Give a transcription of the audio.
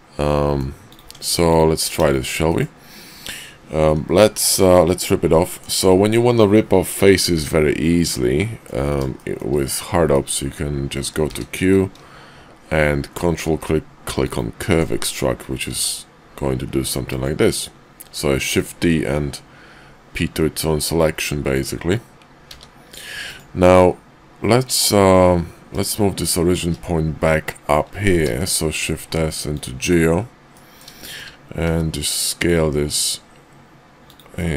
So let's try this, shall we? Let's rip it off. So when you want to rip off faces very easily with hard ops, you can just go to Q and click on curve extract, which is going to do something like this. So Shift D and P to its own selection, basically. Now let's move this origin point back up here. So Shift S into Geo and just scale this